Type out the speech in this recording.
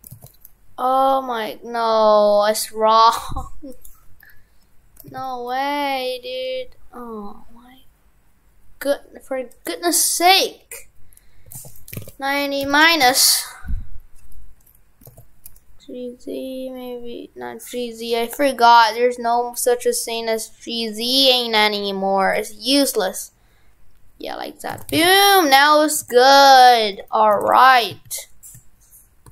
Oh my, no, it's wrong. No way, dude. Oh my good, for goodness sake. 90 minus 3z, maybe not 3z. I forgot. There's no such a thing as 3z ain't anymore. It's useless. Yeah, like that. Boom. Now it's good. All right.